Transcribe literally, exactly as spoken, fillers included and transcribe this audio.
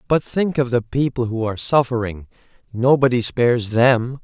But think of the people who are suffering. Nobody spares them.